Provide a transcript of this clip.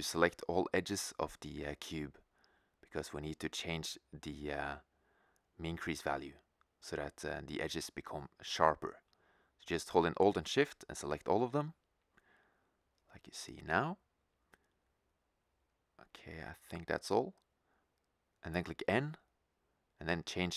select all edges of the cube, because we need to change the mean crease value so that the edges become sharper. So just hold in Alt and Shift and select all of them, like you see now. Okay, I think that's all. And then click N, and then change